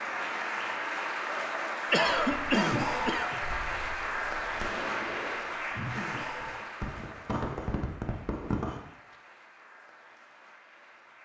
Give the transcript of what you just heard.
(no speech)